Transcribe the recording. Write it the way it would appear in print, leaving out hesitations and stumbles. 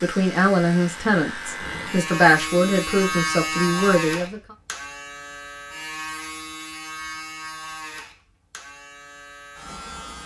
between Allen and his tenants. Mr. Bashwood had proved himself to be worthy of the